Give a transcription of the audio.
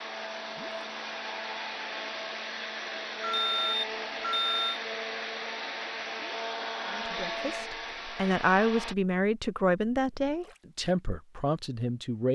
And that I was to be married to Gräuben that day? Temper prompted him to